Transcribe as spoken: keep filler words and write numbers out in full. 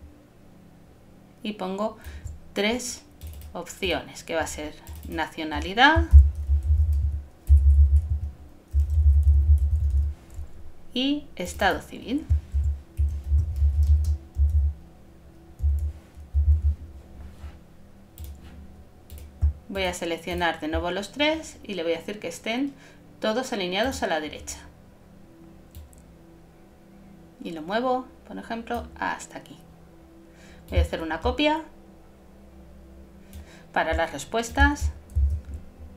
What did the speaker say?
y pongo tres opciones, que va a ser nacionalidad y estado civil. Voy a seleccionar de nuevo los tres y le voy a decir que estén todos alineados a la derecha. Y lo muevo, por ejemplo, hasta aquí. Voy a hacer una copia para las respuestas.